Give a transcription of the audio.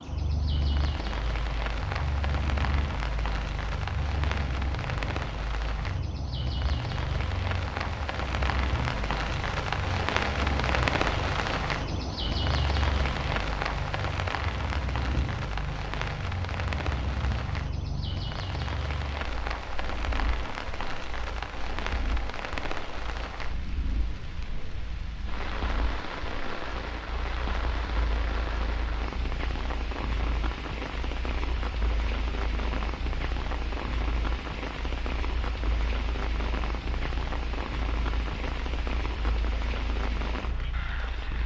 (no speech)